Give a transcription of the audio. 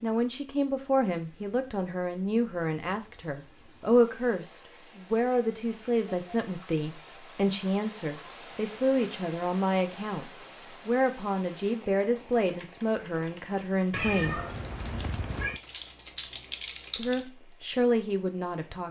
Now when she came before him, he looked on her and knew her, and asked her, O accursed, where are the 2 slaves I sent with thee? And she answered, They slew each other on my account. Whereupon Ajib bared his blade and smote her and cut her in twain. Surely he would not have talked